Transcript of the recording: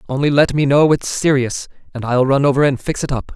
Only let me know it's serious, and I'll run over and fix it up.